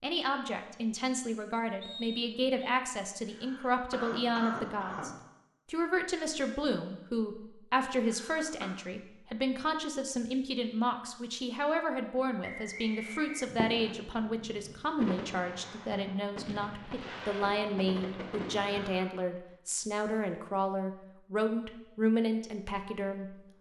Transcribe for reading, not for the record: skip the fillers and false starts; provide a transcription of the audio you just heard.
Any object intensely regarded may be a gate of access to the incorruptible eon of the gods. To revert to Mr. Bloom, who, after his first entry, had been conscious of some impudent mocks which he, however, had borne with as being the fruits of that age upon which it is commonly charged that it knows not pity. The lion-maned, the giant-antlered, snouter and crawler, rodent, ruminant, and pachyderm,